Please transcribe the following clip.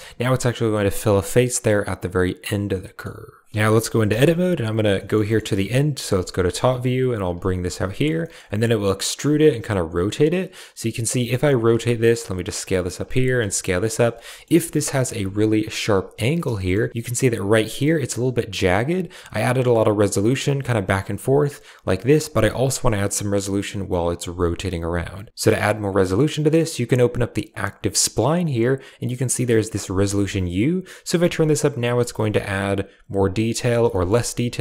Now it's actually going to fill a face there at the very end of the curve. Now let's go into edit mode, and I'm going to go here to the end. So let's go to top view, and I'll bring this out here, and then it will extrude it and kind of rotate it. So you can see if I rotate this, let me just scale this up here and scale this up. If this has a really sharp angle here, you can see that right here, it's a little bit jagged. I added a lot of resolution kind of back and forth like this, but I also want to add some resolution while it's rotating around. So to add more resolution to this, you can open up the active spline here, and you can see there's this resolution U. So if I turn this up now, it's going to add more detail or less detail.